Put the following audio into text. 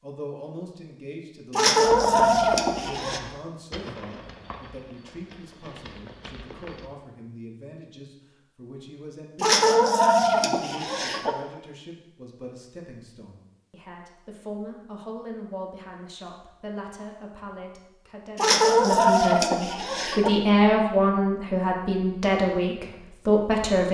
Although almost engaged to the level have gone so far that retreat was possible should the court offer him the advantages for which he was admitted. The editorship was but a stepping stone. He had, the former, a hole in the wall behind the shop, the latter a pallid, cadaveric-looking person, with the air of one who had been dead a week, thought better of